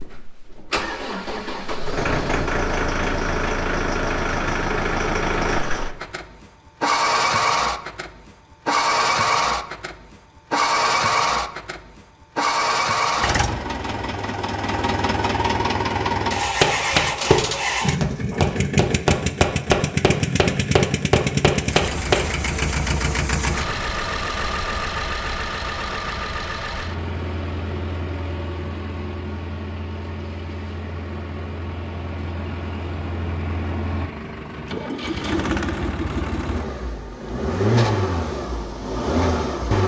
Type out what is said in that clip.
(no speech)